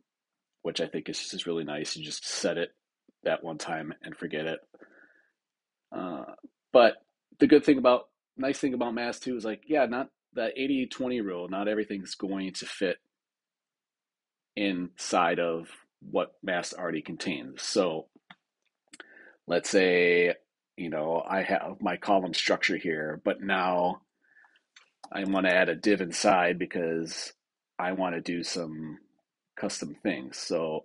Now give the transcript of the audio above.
which I think is really nice. You just set it that one time and forget it. But the nice thing about Mass 2 is like, yeah, not that 80-20 rule. Not everything's going to fit inside of what Mass already contains. So let's say, I have my column structure here, but now I want to add a div inside because I want to do some custom things. So